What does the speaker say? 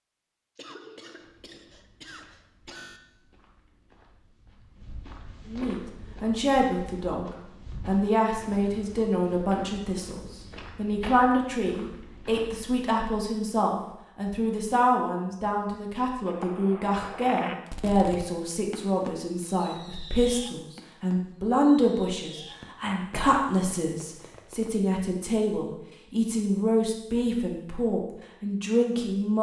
Neat, and shared with the dog, and the ass made his dinner on a bunch of thistles. Then he climbed a tree, ate the sweet apples himself, and threw the sour ones down to the cattle of the Gruagach Gael. There they saw 6 robbers inside with pistols and blunderbushes and cutlasses, sitting at a table, eating roast beef and pork and drinking